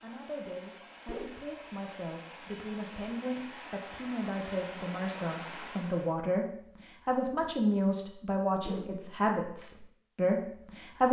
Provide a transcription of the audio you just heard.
Another day, as I placed myself between a penguin (Actinodiltes commersa) and the water, I was much amused by watching its habits.